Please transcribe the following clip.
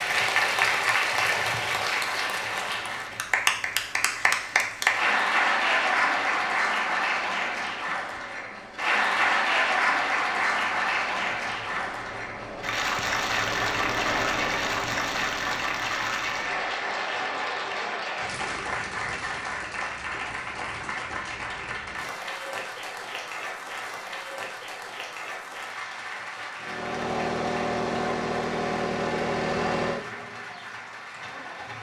(no speech)